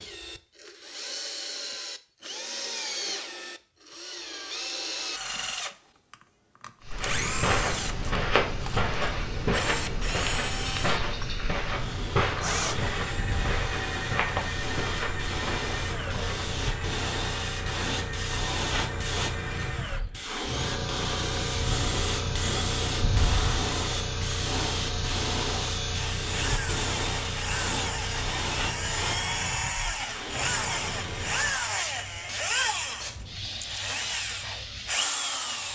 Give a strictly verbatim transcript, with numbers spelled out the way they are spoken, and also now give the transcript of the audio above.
(no speech)